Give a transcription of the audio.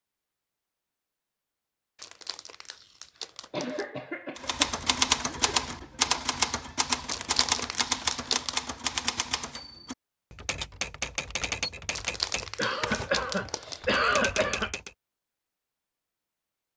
(no speech)